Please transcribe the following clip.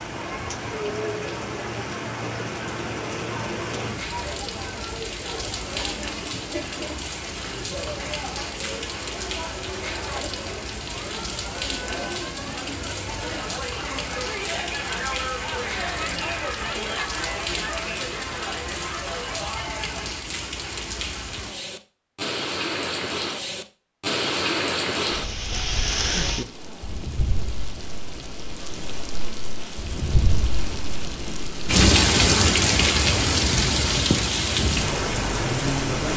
(no speech)